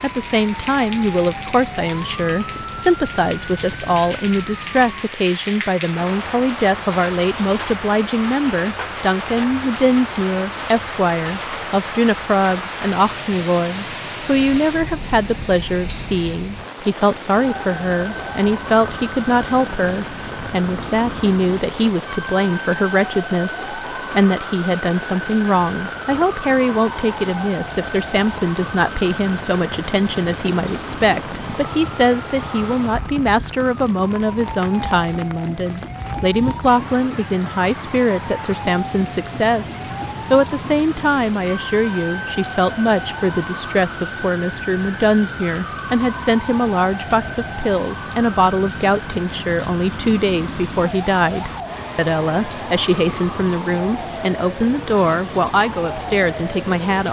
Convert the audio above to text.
At the same time, you will, of course, I am sure, sympathize with us all in the distress occasioned by the melancholy death of our late most obliging member, Duncan Dinsmore, Esquire, of Drumnachroeg and Auchterarroy, who you never have had the pleasure of seeing. He felt sorry for her, and he felt he could not help her, and with that he knew that he was to blame for her wretchedness, and that he had done something wrong. I hope Harry won't take it amiss if Sir Sampson does not pay him so much attention as he might expect, but he says that he will not be master of a moment of his own time in London. Lady Maclaughlan is in high spirits at Sir Sampson's success, though at the same time, I assure you, she felt much for the distress of poor Mr. Dunsmuir, and had sent him a large box of pills and a bottle of gout tincture only 2 days before he died," said Ella, as she hastened from the room, and opened the door, while I go upstairs and take my hat off.